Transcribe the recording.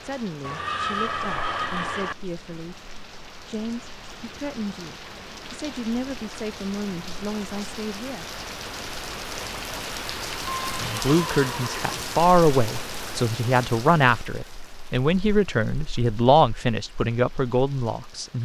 Suddenly, she looked up and said fearfully, "James, he threatened you. He said you'd never be safe a moment as long as I stayed here." Blue Curtain's cat far away, so that he had to run after it, and when he returned she had long finished putting up her golden locks, and